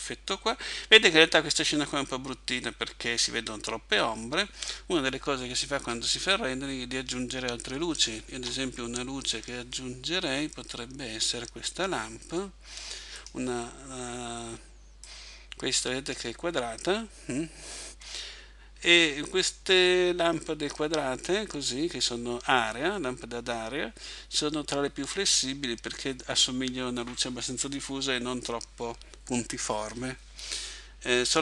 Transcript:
effetto qua. Vedete che in realtà questa scena qua è un po' bruttina perché si vedono troppe ombre. Una delle cose che si fa quando si fa il rendering è di aggiungere altre luci. Ad esempio una luce che aggiungerei potrebbe essere questa lampa, questa vedete che è quadrata, e queste lampade quadrate così, che sono lampade ad area, sono tra le più flessibili perché assomigliano a una luce abbastanza diffusa e non troppo puntiforme.